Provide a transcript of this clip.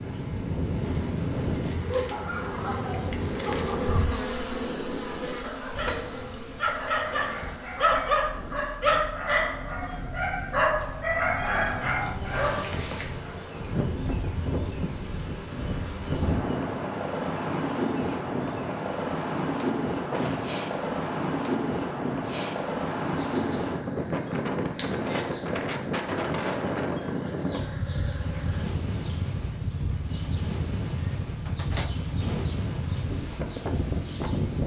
(no speech)